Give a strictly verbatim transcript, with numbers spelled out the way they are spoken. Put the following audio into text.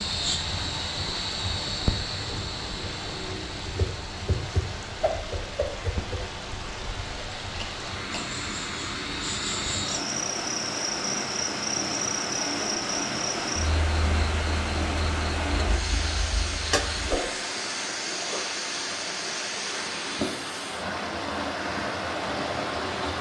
(no speech)